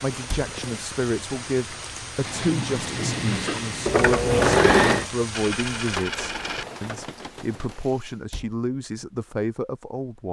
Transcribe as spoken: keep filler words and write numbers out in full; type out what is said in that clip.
My dejection of spirits will give a too just excuse on the score of necessity for avoiding visits, in proportion as she loses the favour of old ones.